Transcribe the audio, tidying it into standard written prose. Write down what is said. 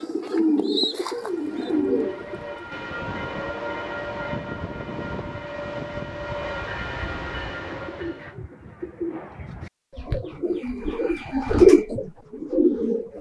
(no speech)